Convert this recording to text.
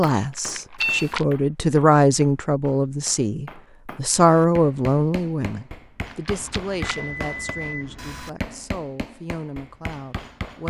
"Alas," she quoted, "to the rising trouble of the sea, the sorrow of lonely women." The distillation of that strange, duplex soul, Fiona Macleod, was